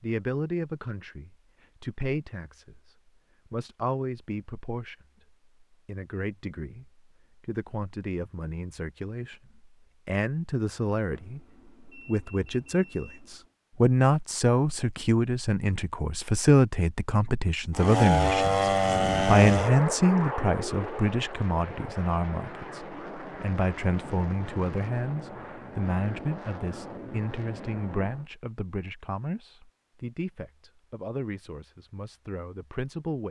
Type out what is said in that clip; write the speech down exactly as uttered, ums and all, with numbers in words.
The ability of a country to pay taxes must always be proportioned, in a great degree, to the quantity of money in circulation, and to the celerity with which it circulates. Would not so circuitous an intercourse facilitate the competitions of other nations, by enhancing the price of British commodities in our markets, and by transforming to other hands the management of this interesting branch of the British commerce? The defect of other resources must throw the principal weight